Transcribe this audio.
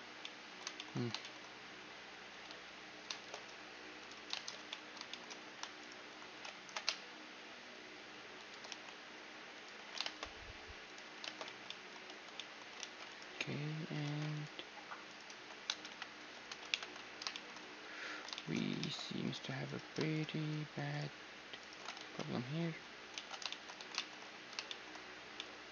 Okay, and we seems to have a pretty bad problem here.